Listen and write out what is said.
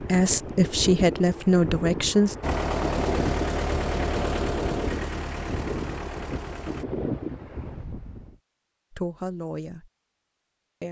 asked if she had left no directions. To her lawyer.